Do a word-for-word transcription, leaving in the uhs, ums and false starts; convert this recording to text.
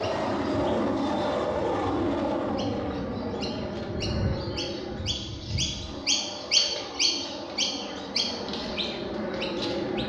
(no speech)